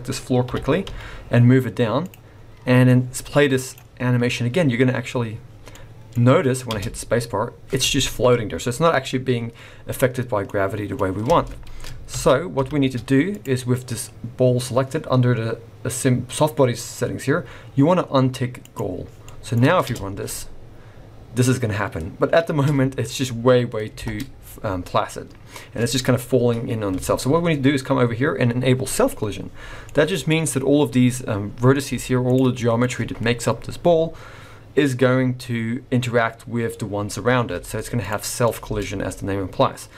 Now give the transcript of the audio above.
this floor quickly and move it down and then play this animation again, you're going to actually notice when I hit spacebar, it's just floating there. So it's not actually being affected by gravity the way we want. So what we need to do is, with this ball selected under the soft body settings here, you want to untick goal. So now if you run this, this is going to happen. But at the moment, it's just way too placid. And it's just kind of falling in on itself. So what we need to do is come over here and enable self-collision. That just means that all of these vertices here, all the geometry that makes up this ball, is going to interact with the ones around it. So it's going to have self-collision, as the name implies.